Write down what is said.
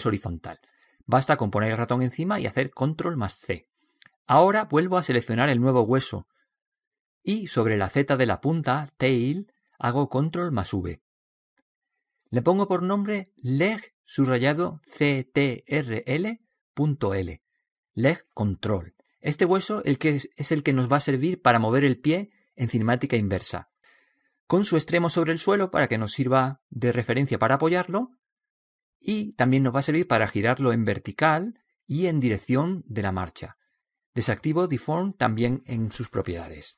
horizontal. Basta con poner el ratón encima y hacer Control+C. Ahora vuelvo a seleccionar el nuevo hueso y sobre la Z de la punta, Tail, hago Control+V. Le pongo por nombre leg_CTRL.L, leg control. Este hueso es el que nos va a servir para mover el pie en cinemática inversa. Con su extremo sobre el suelo para que nos sirva de referencia para apoyarlo, y también nos va a servir para girarlo en vertical y en dirección de la marcha. Desactivo Deform también en sus propiedades.